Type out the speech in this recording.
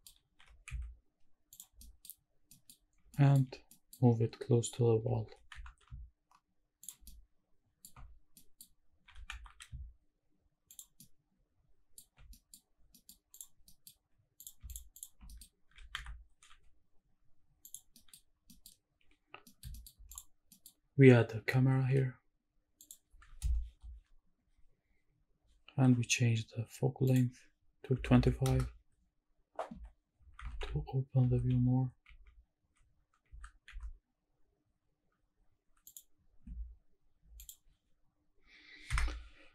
and move it close to the wall. We add a camera here and we change the focal length to 25 to open the view more.